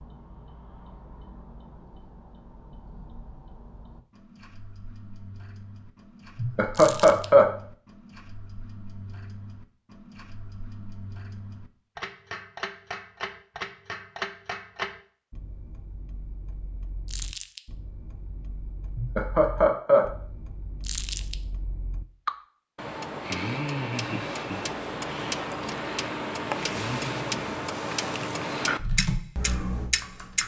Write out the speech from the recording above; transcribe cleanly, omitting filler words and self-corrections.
(no speech)